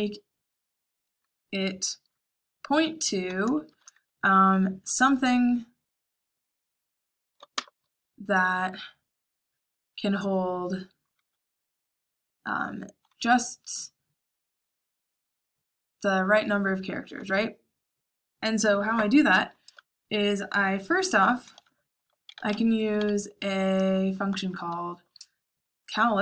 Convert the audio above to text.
make it point to something that can hold just the right number of characters, right? And so how I do that is first off, I can use a function called calc